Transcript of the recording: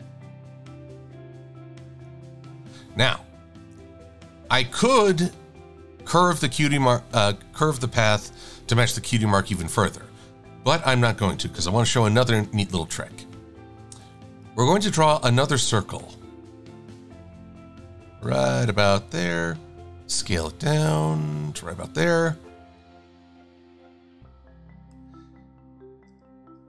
Now, I could curve the path to match the cutie mark even further, but I'm not going to because I want to show another neat little trick. We're going to draw another circle right about there, scale it down to right about there.